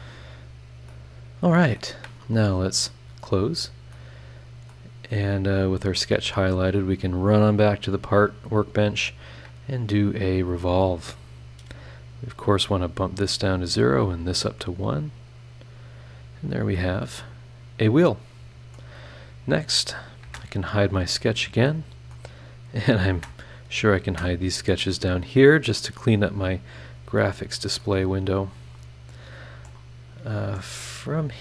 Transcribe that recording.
Alright, now let's close. And with our sketch highlighted, we can run on back to the part workbench and do a revolve. We of course want to bump this down to 0 and this up to 1. And there we have a wheel. Next, I can hide my sketch again. And I'm sure I can hide these sketches down here just to clean up my graphics display window. From